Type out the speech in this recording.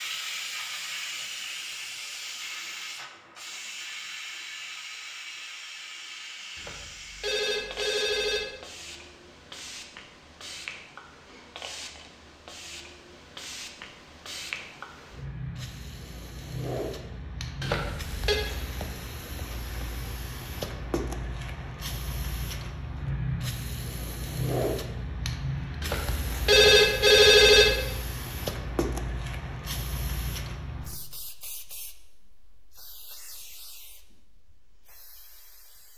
(no speech)